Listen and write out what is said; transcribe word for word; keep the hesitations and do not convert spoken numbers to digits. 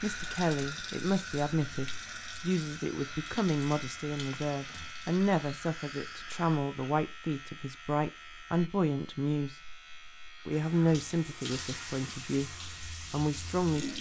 Mister Kelly, it must be admitted, uses it with becoming modesty and reserve, and never suffers it to trammel the white feet of his bright and buoyant muse. We have no sympathy with this point of view, and we strongly